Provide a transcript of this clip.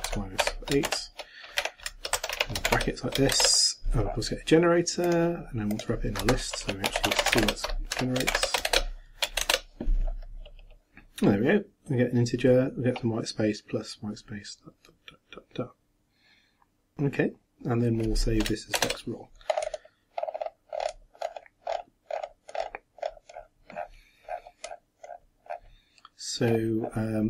times 8. And brackets like this. And of course get a generator, and I want to wrap it in a list so we actually see what generates. Oh, there we go. We get an integer, we get some white space plus white space. Okay, and then we'll save this as text raw. So